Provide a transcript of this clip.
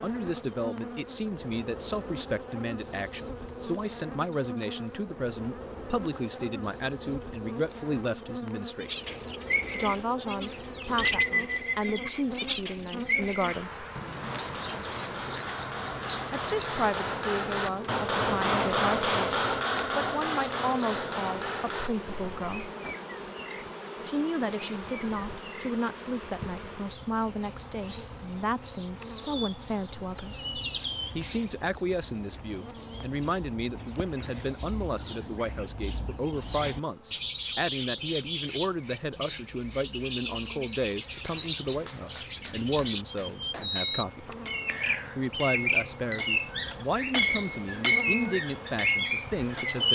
Under this development, it seemed to me that self-respect demanded action, so I sent my resignation to the president, publicly stated my attitude, and regretfully left his administration. Jean Valjean passed that night, and the 2 succeeding nights in the garden. A triste private school there was at the time of which I speak, but one might almost call a principal girl. She knew that if she did not, she would not sleep that night, nor smile the next day, and that seemed so unfair to others. He seemed to acquiesce in this view, and reminded me that the women had been unmolested at the White House gates for over 5 months, adding that he had even ordered the head usher to invite the women on cold days to come into the White House and warm themselves and have coffee. He replied with asperity, "Why do you come to me in this indignant fashion for things which have been